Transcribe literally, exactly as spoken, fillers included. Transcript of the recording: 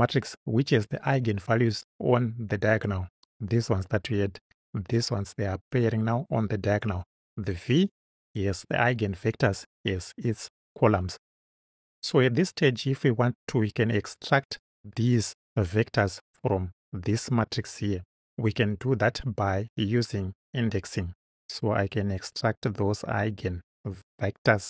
matrix which has the eigenvalues on the diagonal. These ones that we had, these ones, they are appearing now on the diagonal. The V, yes, the eigenvectors, yes, it's columns. So at this stage, if we want to, we can extract these vectors from this matrix here. We can do that by using indexing. So I can extract those eigenvectors